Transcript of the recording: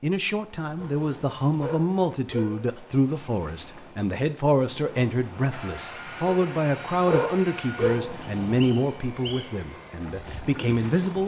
In a short time there was the hum of a multitude through the forest, and the head forester entered breathless, followed by a crowd of under keepers and many more people with them, and became invisible